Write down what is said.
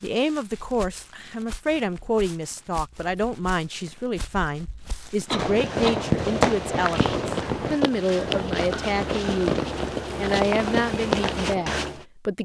The aim of the course, I'm afraid I'm quoting Miss Stalk, but I don't mind, she's really fine, is to break nature into its elements. I'm in the middle of my attacking movement, and I have not been beaten back.